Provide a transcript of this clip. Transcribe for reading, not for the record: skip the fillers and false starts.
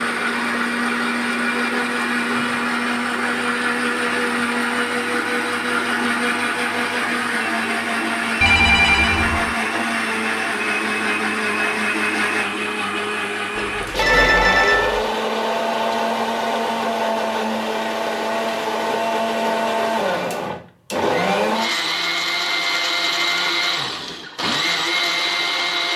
(no speech)